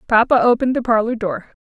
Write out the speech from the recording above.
Papa opened the parlor door.